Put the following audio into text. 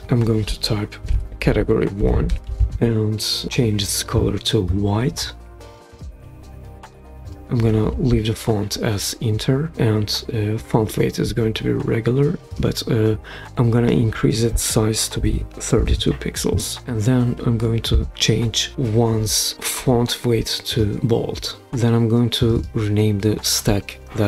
I'm going to type category 1 and change its color to white. I'm gonna leave the font as Inter, and font weight is going to be regular, but I'm gonna increase its size to be 32 pixels. And then I'm going to change one's font weight to bold. Then I'm going to rename the stack that